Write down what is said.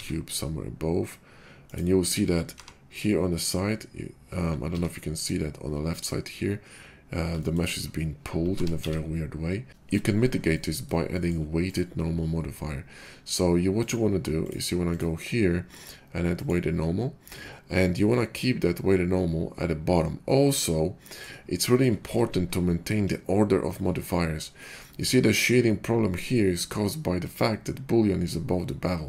cube somewhere above. And you'll see that here on the side, I don't know if you can see that on the left side here, the mesh is being pulled in a very weird way. You can mitigate this by adding weighted normal modifier. So what you want to do is you want to go here and add weighted normal, and you want to keep that weighted normal at the bottom. Also, it's really important to maintain the order of modifiers. You see the shading problem here is caused by the fact that boolean is above the bevel.